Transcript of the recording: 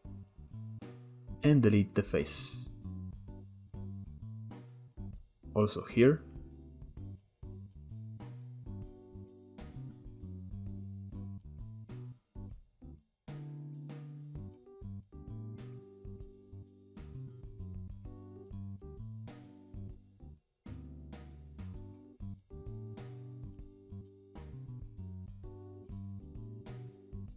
and delete the face. Also here.